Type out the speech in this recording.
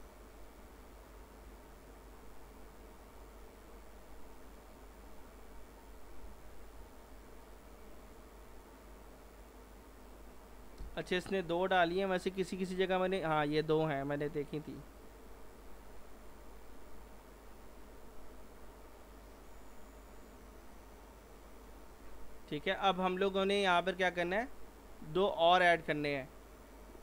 अच्छा इसने 2 डाली हैं, वैसे किसी किसी जगह मैंने, हाँ ये 2 हैं, मैंने देखी थी। ठीक है, अब हम लोगों ने यहाँ पर क्या करना है, 2 और ऐड करने हैं।